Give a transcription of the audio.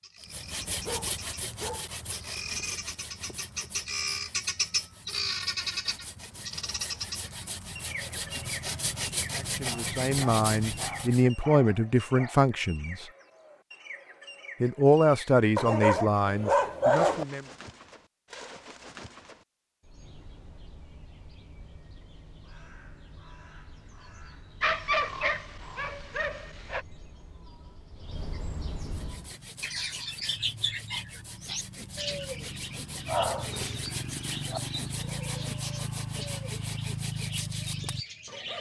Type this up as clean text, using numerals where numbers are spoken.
The same mind in the employment of different functions. In all our studies on these lines, we must remember